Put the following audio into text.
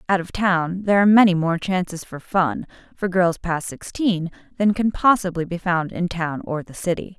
Out of town, there are many more chances for fun for girls past 16 than can possibly be found in town or the city.